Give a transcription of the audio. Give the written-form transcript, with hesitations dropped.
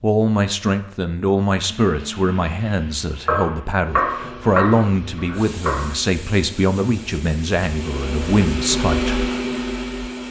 All my strength and all my spirits were in my hands that held the paddle, for I longed to be with her in a safe place beyond the reach of men's anger and of women's spite.